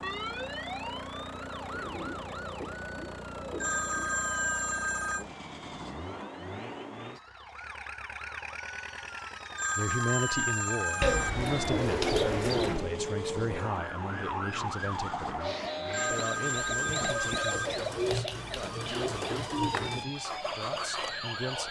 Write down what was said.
Their humanity in war, we must admit that their role plays ranks very high among the nations of antiquity. There are in it many contagions of troubles, but in terms of youth, abilities, thoughts, and grunts,